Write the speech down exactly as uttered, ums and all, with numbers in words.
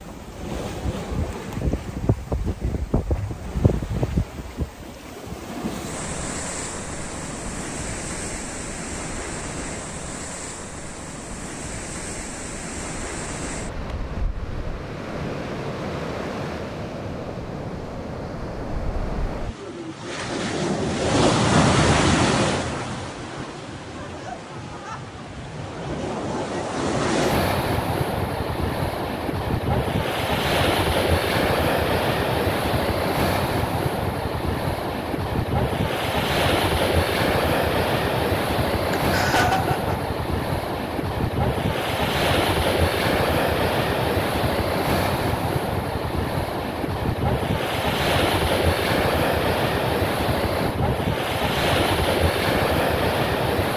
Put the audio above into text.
(no speech)